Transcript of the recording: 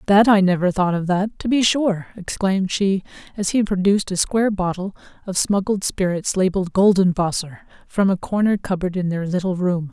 "That I never thought of that, to be sure," exclaimed she, as he produced a square bottle of smuggled spirits labelled Goldenwasser from a corner cupboard in their little room.